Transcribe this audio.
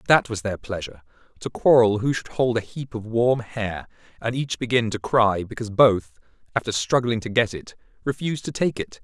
That was their pleasure, to quarrel who should hold a heap of warm hair, and each begin to cry because both, after struggling to get it, refused to take it.